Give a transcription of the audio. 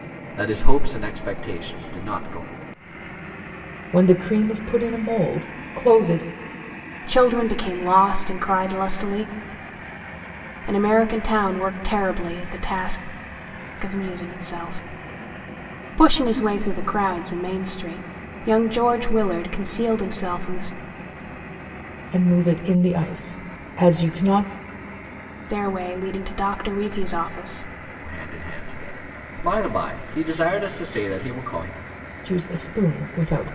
that his hopes and expectations did not go. When the cream is put in a mold, close it. Children became lost and cried lustily. An American town worked terribly at the task of amusing itself. Pushing his way through the crowds in Main Street, young George Willard concealed himself in the and move it in the ice, as you cannot stairway leading to Dr. Reevy's office. Hand in hand together. By the by, he desired us to say that he will call you. Choose a spoon without